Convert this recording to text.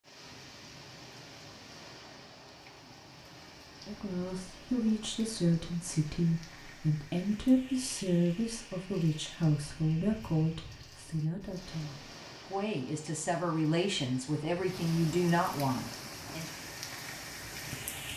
At last he reached a certain city and entered the service of a rich householder called Siddhartha. Way is to sever relations with everything you do not want.